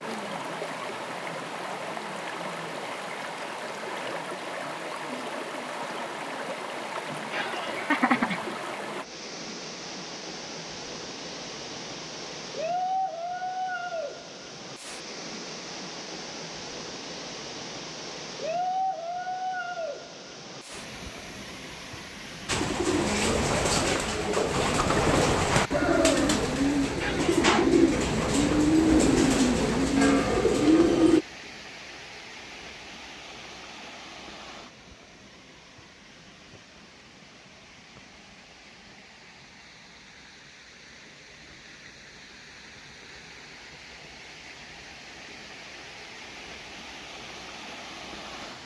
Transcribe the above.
(no speech)